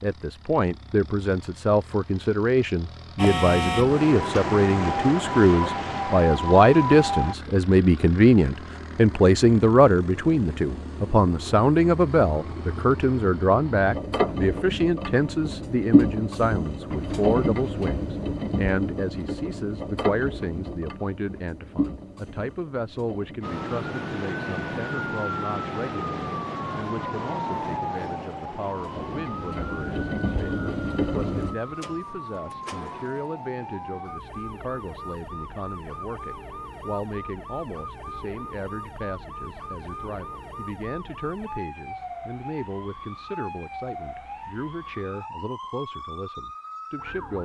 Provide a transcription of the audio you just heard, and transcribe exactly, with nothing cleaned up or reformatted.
At this point, there presents itself for consideration the advisability of separating the two screws by as wide a distance as may be convenient and placing the rudder between the two. Upon the sounding of a bell, the curtains are drawn back, the officiant tenses the image in silence with four double swings, and as he ceases, the choir sings the appointed antiphon. A type of vessel which can be trusted to make some ten or twelve knots regularly, and which can also take advantage of the power of the wind whenever it is in favor, must inevitably possess a material advantage over the steam cargo slave in economy of working, while making almost the same average passages as its rival. He began to turn the pages, and Mabel, with considerable excitement, drew her chair a little closer to listen. To shipbuilding